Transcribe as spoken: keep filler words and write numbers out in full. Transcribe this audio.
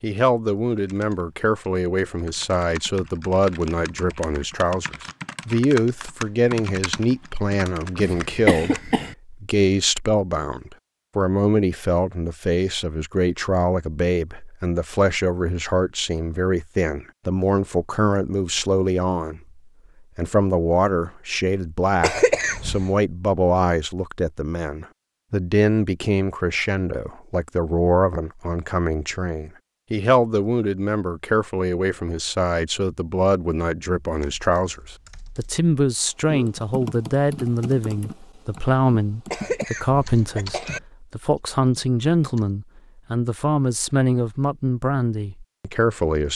He held the wounded member carefully away from his side so that the blood would not drip on his trousers. The youth, forgetting his neat plan of getting killed, gazed spellbound. For a moment he felt in the face of his great trial like a babe, and the flesh over his heart seemed very thin. The mournful current moved slowly on, and from the water, shaded black, some white bubble eyes looked at the men. The din became crescendo, like the roar of an oncoming train. He held the wounded member carefully away from his side so that the blood would not drip on his trousers. The timbers strained to hold the dead and the living, the ploughmen, the carpenters, the fox-hunting gentlemen, and the farmers smelling of mutton brandy. Carefully,